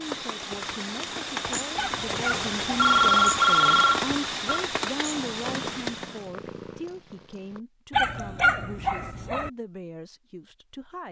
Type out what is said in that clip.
Till he came to the clump of bushes where the bears used to hide.